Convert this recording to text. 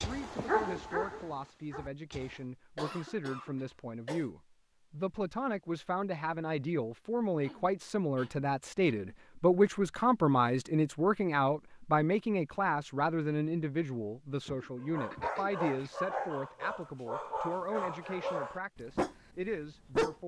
3 typical historic philosophies of education were considered from this point of view. The Platonic was found to have an ideal formally quite similar to that stated, but which was compromised in its working out by making a class rather than an individual the social unit. Ideas set forth applicable to our own educational practice, it is, therefore,